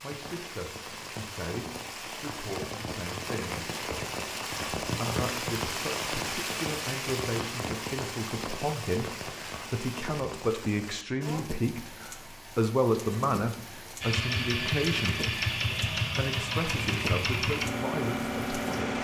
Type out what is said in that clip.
My sister, she said, reports the same thing. And that with such particular aggravations of impulse upon him, that he cannot but be extremely piqued, as well as the manner, as from the occasion, and expresses himself with great violence